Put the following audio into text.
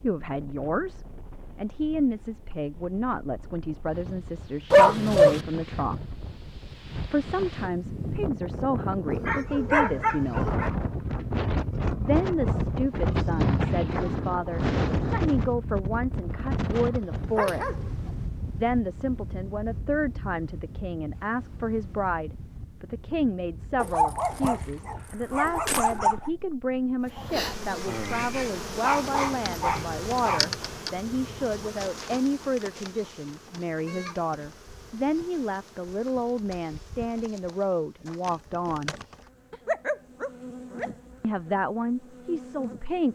You have had yours?" And he and Mrs. Pig would not let Squinty's brothers and sisters shove him away from the trough. For sometimes pigs are so hungry that they do this, you know. Then the stupid son said to his father, "Let me go for once and cut wood in the forest." Then the simpleton went a third time to the king and asked for his bride. But the king made several excuses, and at last said that if he could bring him a ship that would travel as well by land as by water, then he should, without any further condition, marry his daughter. Then he left the little old man standing in the road and walked on. "You have that one? He's so pink